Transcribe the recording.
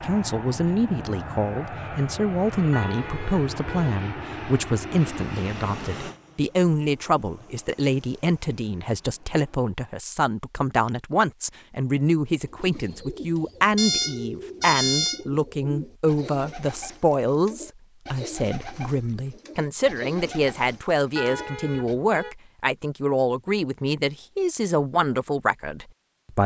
council was immediately called, and Sir Walter Manny proposed a plan, which was instantly adopted. "The only trouble is that Lady Enterdean has just telephoned to her son to come down at once and renew his acquaintance with you and Eve." "And looking over the spoils," I said grimly. "Considering that he has had 12 years' continual work, I think you'll all agree with me that his is a wonderful record."